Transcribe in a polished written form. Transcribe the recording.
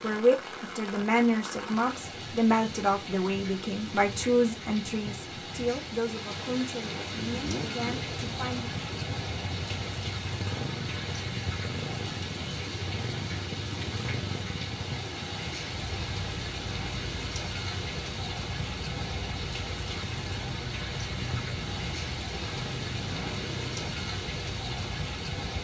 were whipped after the manners of mobs, they melted off the way they came, by twos and threes, till those of a punctual opinion began to find